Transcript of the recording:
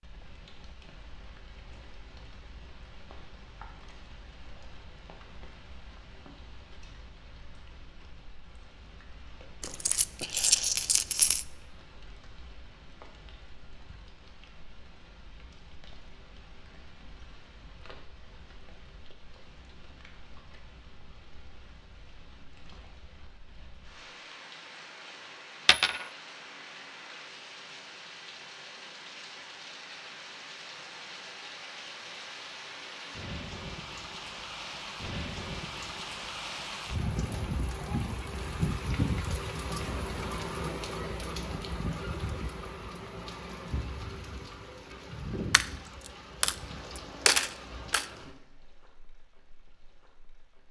(no speech)